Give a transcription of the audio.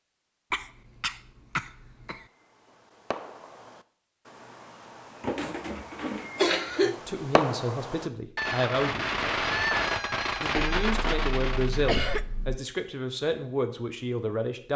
Took me in so hospitably. I have owed you. It has been used to make the word Brazil as descriptive of certain woods which yield a reddish